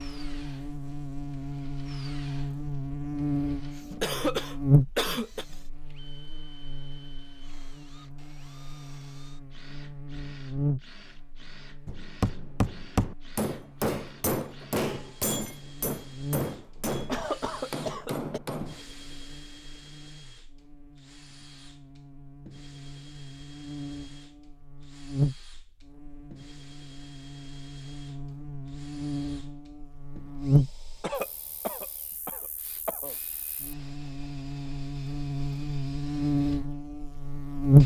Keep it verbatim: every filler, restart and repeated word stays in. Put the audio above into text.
(no speech)